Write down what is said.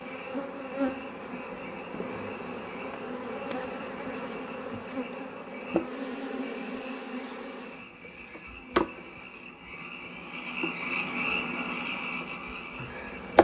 (no speech)